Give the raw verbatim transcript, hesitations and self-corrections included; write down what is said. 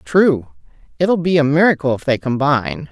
True. It'll be a miracle if they combine.